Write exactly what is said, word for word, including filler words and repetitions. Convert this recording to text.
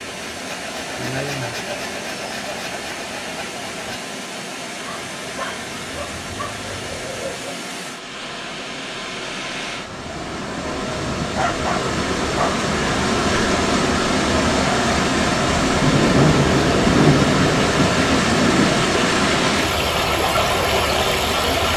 (no speech)